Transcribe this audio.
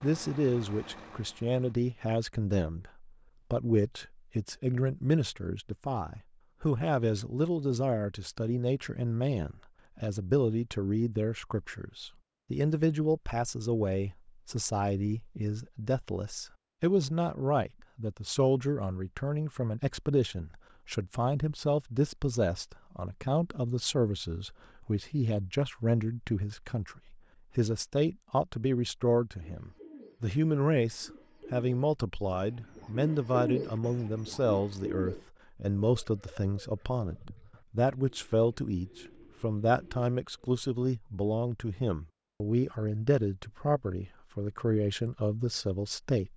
This it is which Christianity has condemned, but which its ignorant ministers defy, who have as little desire to study nature and man as ability to read their scriptures. The individual passes away, society is deathless. It was not right that the soldier, on returning from an expedition, should find himself dispossessed on account of the services which he had just rendered to his country. His estate ought to be restored to him. The human race having multiplied, men divided among themselves the earth and most of the things upon it. That which fell to each, from that time exclusively, belonged to him. We are indebted to property for the creation of the civil state.